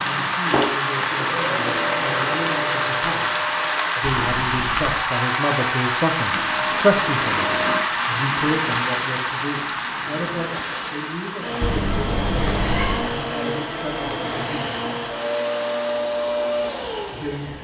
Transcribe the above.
having been touched by his mother for his suffering, trusting him as he taught them what they to do. Whatever they knew about